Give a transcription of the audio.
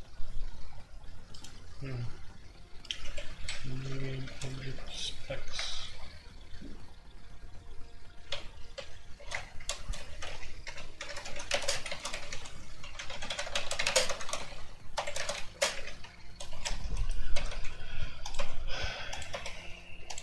Public specs.